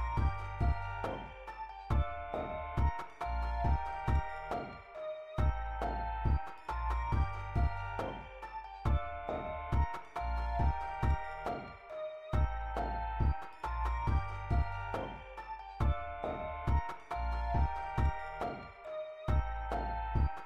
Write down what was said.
(no speech)